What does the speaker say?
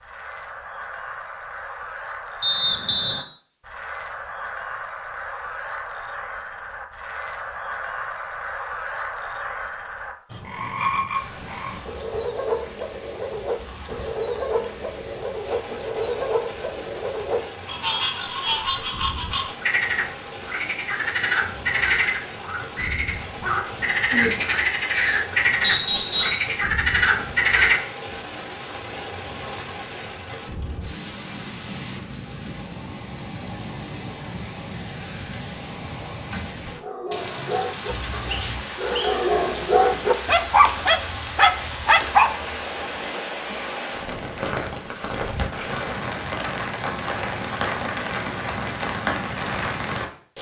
(no speech)